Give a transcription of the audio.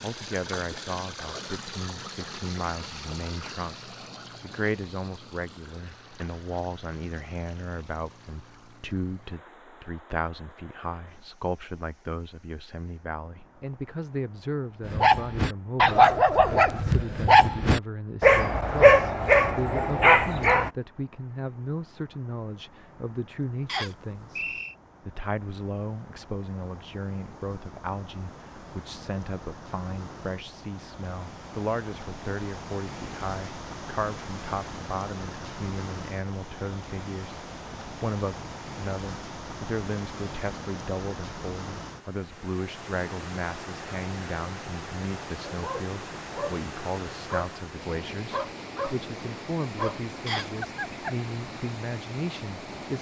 Altogether, I saw about 15 to 16 miles of the main trunk. The grade is almost regular, and the walls on either hand are about from 2,000 to 3,000 feet high, sculptured like those of Yosemite Valley. And because they observed that our bodies are mobile, and considered them to be ever in a state of flux, they were of opinion that we can have no certain knowledge of the true nature of things. The tide was low, exposing a luxuriant growth of algae, which sent up a fine, fresh sea smell. The largest were 30 or 40 feet high, carved from top to bottom into human and animal totem figures, one above another, with their limbs grotesquely doubled and folded. Others bluish draggled masses hanging down from beneath the snowfield, what you call the snouts of the glaciers. Which is informed that these images, namely the imagination, is